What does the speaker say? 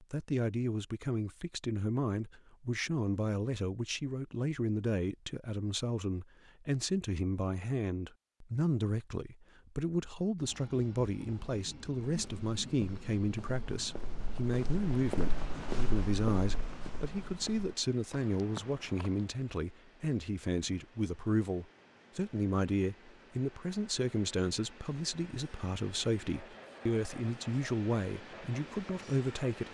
That the idea was becoming fixed in her mind was shown by a letter which she wrote later in the day to Adam Salton, and sent to him by hand. None directly, but it would hold the struggling body in place till the rest of my scheme came into practice. He made no movement, even of his eyes, but he could see that Sir Nathaniel was watching him intently, and, he fancied, with approval. Certainly, my dear, in the present circumstances, publicity is a part of safety, the earth in its usual way, and you could not overtake it